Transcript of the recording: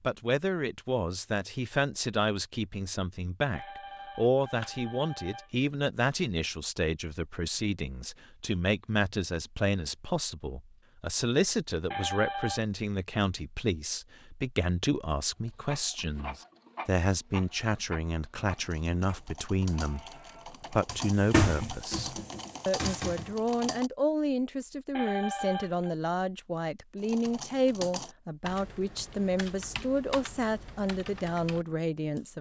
But whether it was that he fancied I was keeping something back, or that he wanted, even at that initial stage of the proceedings, to make matters as plain as possible, a solicitor that was representing the county police began to ask me questions. There has been chattering and clattering enough between them, but to no purpose. Curtains were drawn, and all the interest of the room centred on the large white gleaming table about which the members stood or sat under the downward radiance